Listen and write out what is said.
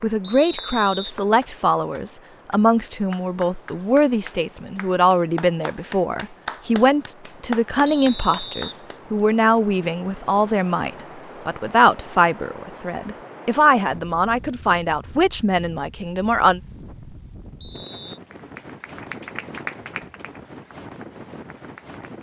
With a great crowd of select followers, amongst whom were both the worthy statesmen who had already been there before, he went to the cunning impostors, who were now weaving with all their might, but without fibre or thread. If I had them on, I could find out which men in my kingdom are